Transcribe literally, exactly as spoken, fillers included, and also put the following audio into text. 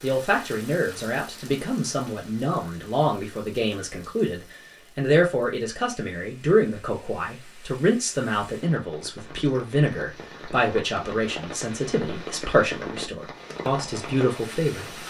The olfactory nerves are apt to become somewhat numbed long before the game is concluded, and therefore it is customary, during the kokwai, to rinse the mouth at intervals with pure vinegar, by which operation sensitivity is partially restored. Lost his beautiful favor.